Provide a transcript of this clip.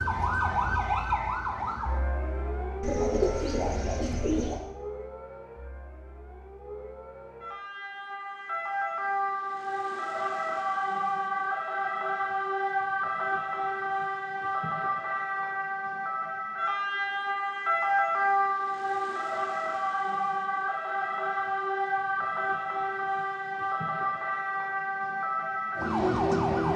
(no speech)